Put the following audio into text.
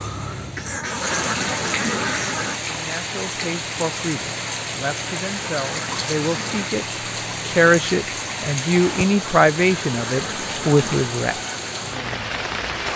When natural taste for fruit left to themselves, they will seek it, cherish it, and view any privation of it with regret.